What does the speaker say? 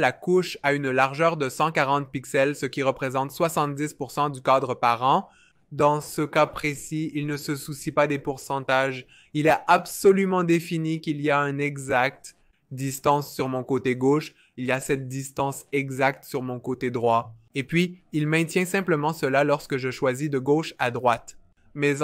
La couche a une largeur de 140 pixels, ce qui représente 70% du cadre parent. Dans ce cas précis, il ne se soucie pas des pourcentages. Il a absolument défini qu'il y a une exacte distance sur mon côté gauche. Il y a cette distance exacte sur mon côté droit. Et puis, il maintient simplement cela lorsque je choisis de gauche à droite. Mes